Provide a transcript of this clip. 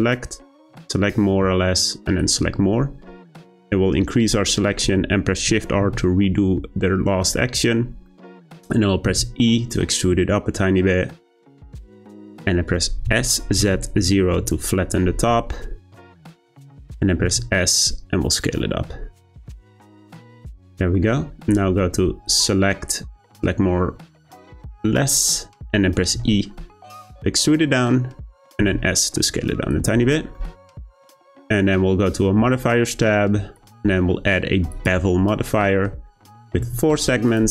select more or less, and then select more. It will increase our selection, and press Shift R to redo their last action. And then I'll press E to extrude it up a tiny bit. And then press SZ0 to flatten the top. And then press S and we'll scale it up. There we go. Now go to select more, less, and then press E to extrude it down, and then S to scale it down a tiny bit. And then we'll go to a modifiers tab, and then we'll add a bevel modifier with 4 segments.